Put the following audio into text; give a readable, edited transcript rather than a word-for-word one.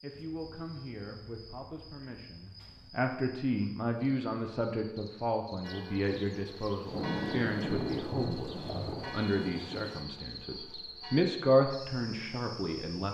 If you will come here, with Papa's permission, after tea, my views on the subject of Falkland will be at your disposal. Interference would be hopeless under these circumstances. Miss Garth turned sharply and left